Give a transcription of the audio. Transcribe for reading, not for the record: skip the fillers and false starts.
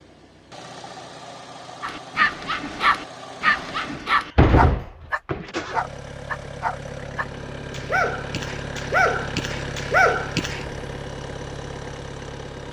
(no speech)